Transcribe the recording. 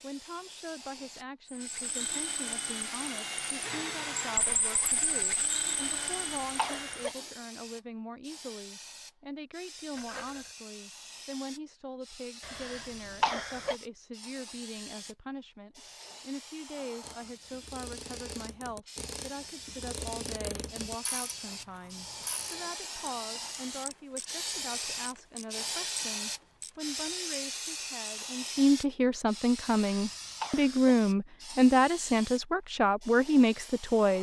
When Tom showed by his actions his intention of being honest, he soon got a job of work to do, and before long he was able to earn a living more easily, and a great deal more honestly, than when he stole a pig to get a dinner and suffered a severe beating as a punishment. In a few days I had so far recovered my health that I could sit up all day and walk out sometimes. The rabbit paused, and Dorothy was just about to ask another question, when Bunny raised his head and seemed to hear something coming. Big room, and that is Santa's workshop, where he makes the toys.